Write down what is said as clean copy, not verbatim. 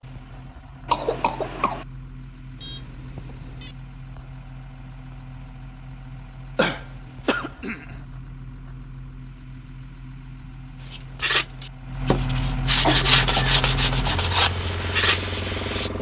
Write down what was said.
(no speech)